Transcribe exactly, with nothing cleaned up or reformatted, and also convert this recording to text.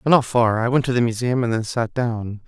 Not far. I went to the museum and then sat down.